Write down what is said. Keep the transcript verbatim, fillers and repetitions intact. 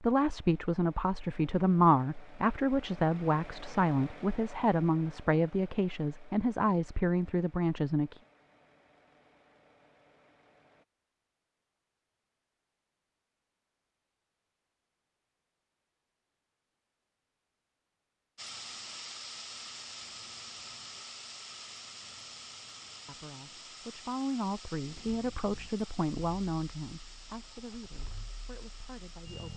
The last speech was an apostrophe to the mar, after which Zeb waxed silent, with his head among the spray of the acacias, and his eyes peering through the branches in a apparatus, which, following all three, he had approached to the point well known to him, as to the reader, for it was parted by the open